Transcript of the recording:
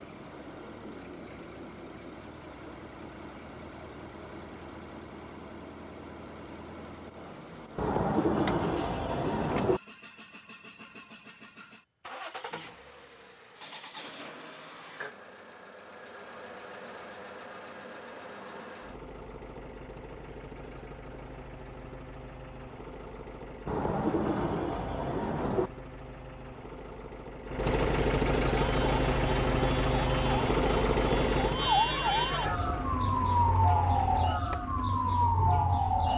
(no speech)